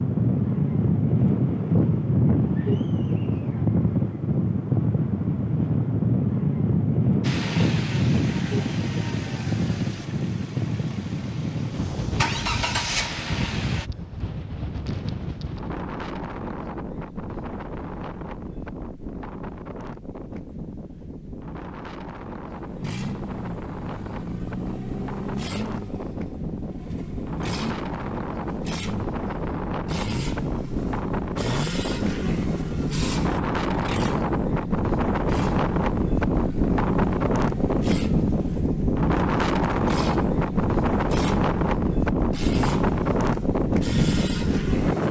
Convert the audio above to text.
(no speech)